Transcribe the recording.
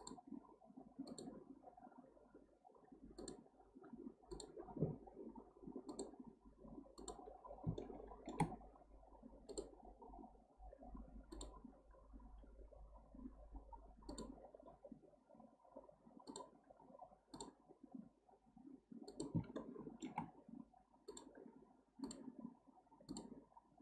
(no speech)